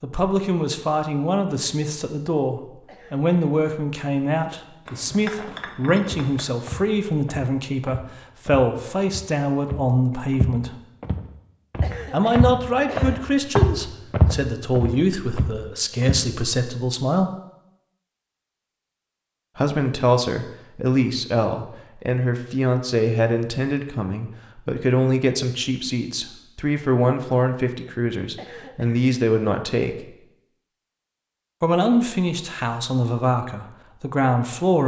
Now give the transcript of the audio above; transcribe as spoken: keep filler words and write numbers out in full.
The publican was fighting one of the smiths at the door, and when the workman came out, the smith, wrenching himself free from the tavern keeper, fell face downward on the pavement. "Am I not right, good Christians?" said the tall youth with a scarcely perceptible smile. Husband tells her, Elise L. and her fiancé had intended coming, but could only get some cheap seats, three for one floor and fifty cruisers, and these they would not take. From an unfinished house on the Varvara, the ground floor